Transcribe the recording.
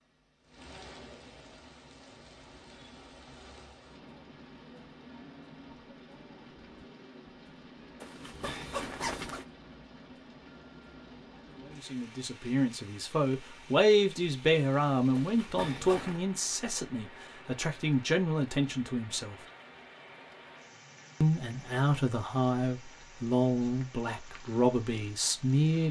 Noticing the disappearance of his foe, waved his bare arm and went on talking incessantly, attracting general attention to himself. In and out of the hive, long black robber bees smeared